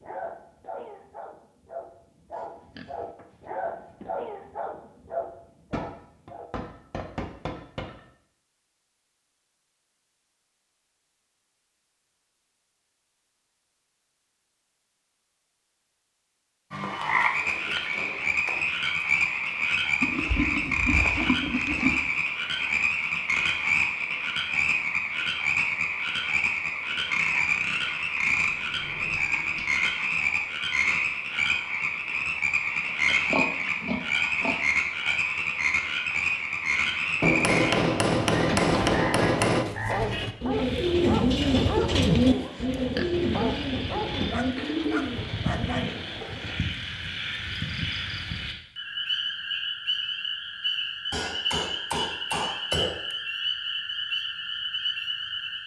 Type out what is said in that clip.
(no speech)